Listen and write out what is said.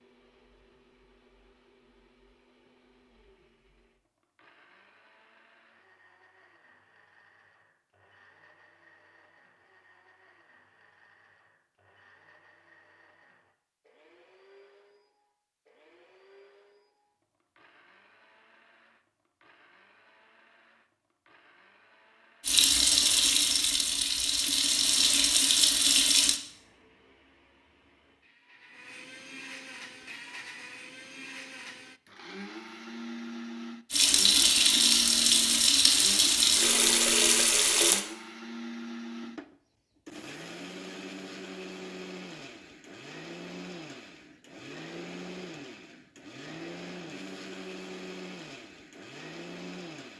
(no speech)